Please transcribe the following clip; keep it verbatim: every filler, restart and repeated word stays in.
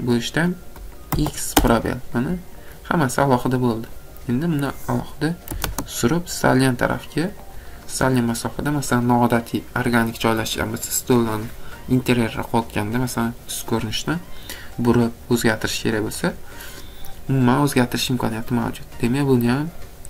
bo'lishdan x probel. Mana hammasi alohida bo'ldi. Endi buni alohida surib istalgan tarafga, istalgan masofada, masalan, noodatiy organik joylashgan bo'lsa, stoldan interyerga qo'yganda, masalan, tus ko'rinishni burib o'zgartirish kerak bo'lsa, umuman o'zgartirish imkoniyati mavjud. Demak, buni ham